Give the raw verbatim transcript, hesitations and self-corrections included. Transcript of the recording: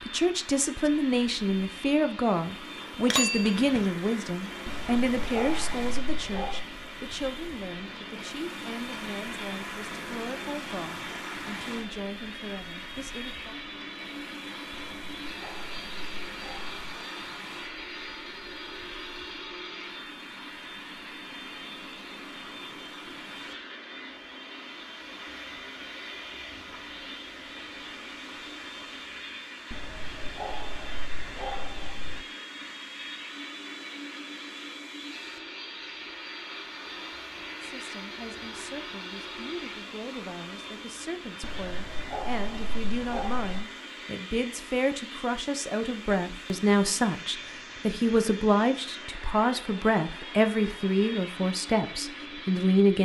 The church disciplined the nation in the fear of God, which is the beginning of wisdom, and in the parish schools of the church, the children learned that the chief end of man's life was to glorify God and to enjoy Him forever. This inequality has encircled this beautiful globe of ours like a serpent's coil, and, if we do not mind, it bids fair to crush us out of breath, is now such that he was obliged to pause for breath every three or four steps, and lean against